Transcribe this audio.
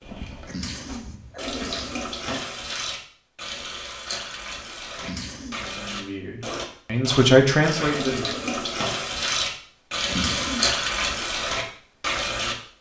Weird. Which I translated into English.